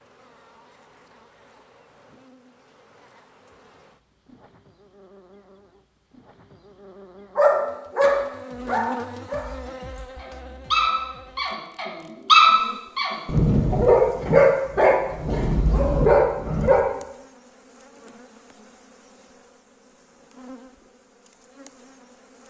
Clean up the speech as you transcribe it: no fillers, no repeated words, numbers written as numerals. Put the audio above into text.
(no speech)